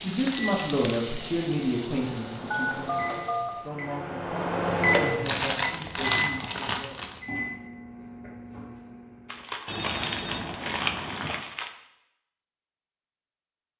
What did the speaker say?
Il ultimo uploader here may be acquaintance with the two principles. Don't mount